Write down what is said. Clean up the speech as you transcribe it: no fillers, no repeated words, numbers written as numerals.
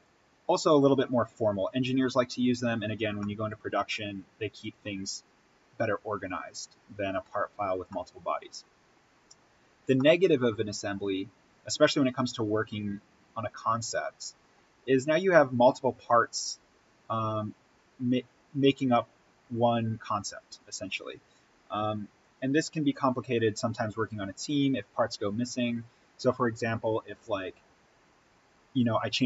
Also a little bit more formal. Engineers like to use them, and again, when you go into production, they keep things better organized than a part file with multiple bodies. The negative of an assembly, especially when it comes to working on a concept, is now you have multiple parts making up one concept, essentially. And this can be complicated sometimes working on a team if parts go missing. So for example, if like, I change